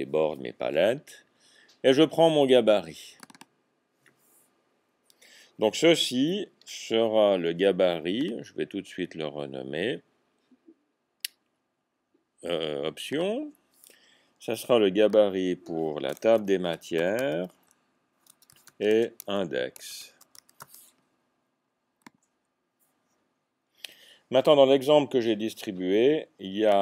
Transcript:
déborde mes palettes, et je prends mon gabarit. Donc ceci sera le gabarit, je vais tout de suite le renommer, option, ça sera le gabarit pour la table des matières et index. Maintenant, dans l'exemple que j'ai distribué, il y a